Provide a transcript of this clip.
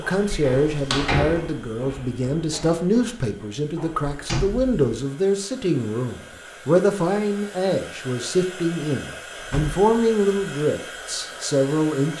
The concierge had retired. The girls began to stuff newspapers into the cracks of the windows of their sitting room, where the fine ash was sifting in and forming little drifts several inches